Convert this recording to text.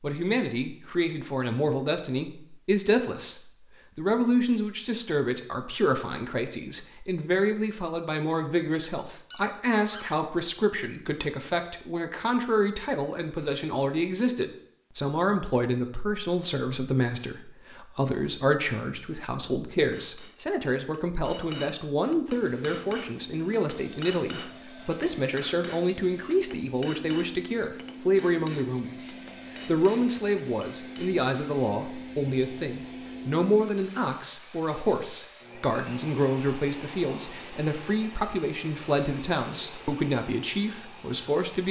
What humanity, created for an immortal destiny, is deathless. The revolutions which disturb it are purifying crises, invariably followed by more vigorous health. I ask how prescription could take effect when a contrary title and possession already existed. Some are employed in the personal service of the master. Others are charged with household cares. Senators were compelled to invest 1/3 of their fortunes in real estate in Italy, but this measure served only to increase the evil which they wished to cure, slavery among the Romans. The Roman slave was, in the eyes of the law, only a thing, no more than an ox or a horse. Gardens and groves replaced the fields, and the free population fled to the towns. Who could not be a chief was forced to be